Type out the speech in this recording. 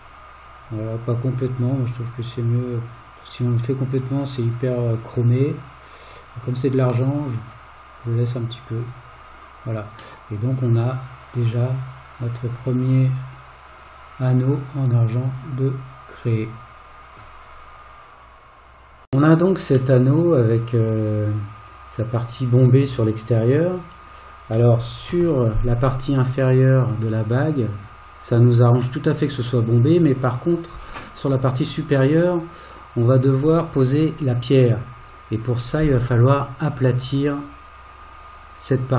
Pas complètement, mais je trouve que c'est mieux. Si on le fait complètement, c'est hyper chromé. Comme c'est de l'argent, je laisse un petit peu. Voilà. Et donc on a déjà notre premier anneau en argent de créer. On a donc cet anneau avec sa partie bombée sur l'extérieur. Alors sur la partie inférieure de la bague, ça nous arrange tout à fait que ce soit bombé, mais par contre sur la partie supérieure, on va devoir poser la pierre. Et pour ça, il va falloir aplatir cette partie.